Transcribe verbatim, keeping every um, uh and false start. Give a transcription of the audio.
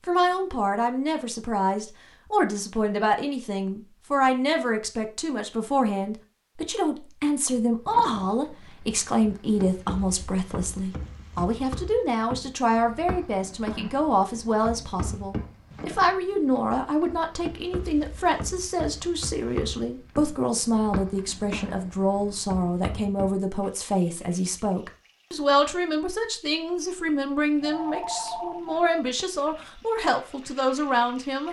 For my own part, I'm never surprised or disappointed about anything, for I never expect too much beforehand." "But you don't answer them all," exclaimed Edith almost breathlessly. "All we have to do now is to try our very best to make it go off as well as possible." "If I were you, Nora, I would not take anything that Frances says too seriously." Both girls smiled at the expression of droll sorrow that came over the poet's face as he spoke. "It is well to remember such things if remembering them makes one more ambitious or more helpful to those around him.